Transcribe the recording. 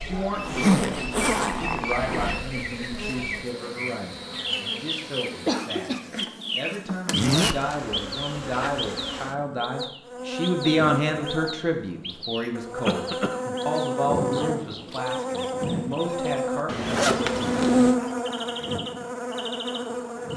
you want to, you can ride like anything and choose to go ride. Just feel sad. Every time a man died, or a woman died, or a child died, she would be on hand with her tribute before he was cold. All the ball rooms was plastic, and most had carpet.